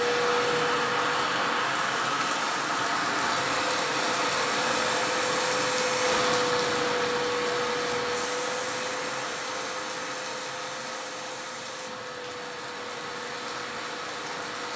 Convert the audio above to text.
(no speech)